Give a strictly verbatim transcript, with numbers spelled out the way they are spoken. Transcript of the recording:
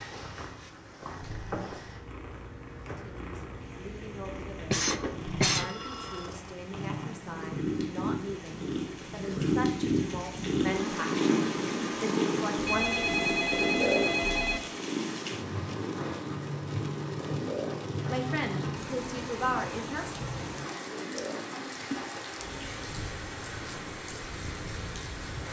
Leaning over the rail, Barnaby True standing at her side, not moving, but in such a tumult of mental passion that he was like one beast possessed. My friend, 'tis you who are, isna?